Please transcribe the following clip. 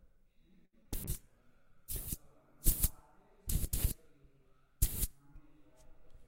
(no speech)